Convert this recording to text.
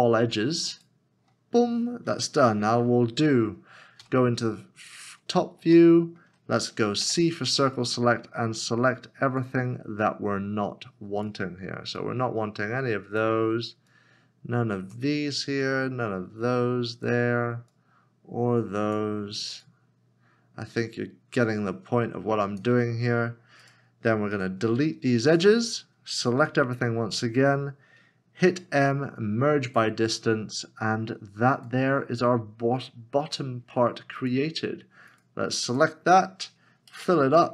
all edges. Boom, that's done. Now we'll go into the top view. Let's go C for circle select and select everything that we're not wanting here. So we're not wanting any of those, none of these here, none of those there, or those. I think you're getting the point of what I'm doing here. Then we're going to delete these edges, select everything once again, hit M, merge by distance, and that there is our bottom part created. Let's select that, fill it up.